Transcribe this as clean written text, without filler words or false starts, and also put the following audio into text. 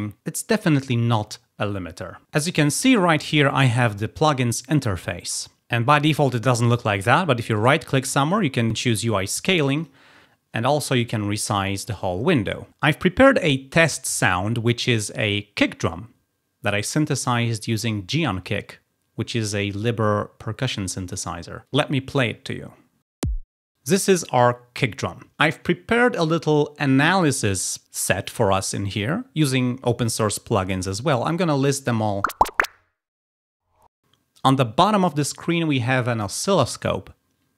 it's definitely not a limiter. As you can see right here, I have the plugins interface. And by default, it doesn't look like that. But if you right-click somewhere, you can choose UI scaling. And also you can resize the whole window. I've prepared a test sound, which is a kick drum that I synthesized using Geonkick, which is a Liber percussion synthesizer. Let me play it to you. This is our kick drum. I've prepared a little analysis set for us in here using open source plugins as well. I'm gonna list them all. On the bottom of the screen, we have an oscilloscope